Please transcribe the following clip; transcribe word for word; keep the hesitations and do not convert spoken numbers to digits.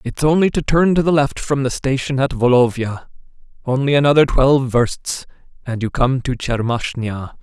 It's only to turn to the left from the station at Volovya. Only another twelve versts, and you come to Chermashnya.